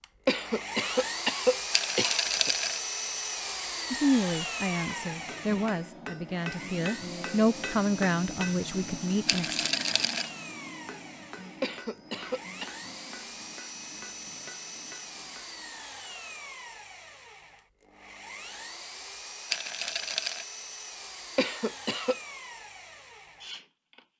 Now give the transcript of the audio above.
Continually, I answered. There was, I began to fear, no common ground on which we could meet and